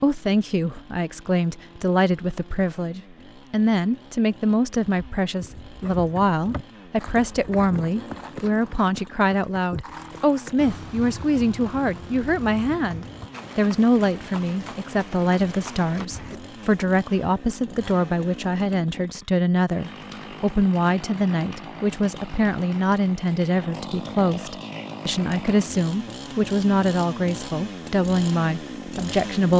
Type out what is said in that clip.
"Oh, thank you," I exclaimed, delighted with the privilege. And then, to make the most of my precious little while, I pressed it warmly, whereupon she cried out loud, "Oh, Smith, you are squeezing too hard. You hurt my hand." There was no light for me except the light of the stars, for directly opposite the door by which I had entered stood another, open wide to the night, which was apparently not intended ever to be closed. I could assume, which was not at all graceful, doubling my objectionable